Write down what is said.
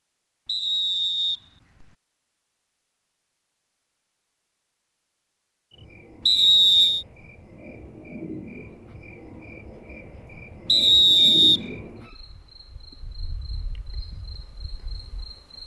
(no speech)